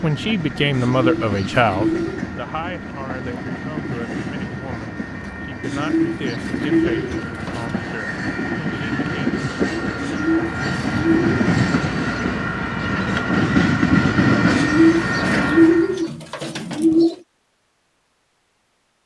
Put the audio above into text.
When she became the mother of a child, the highest honor that could come to a Semitic woman, she could not resist the temptation on the earth. When she became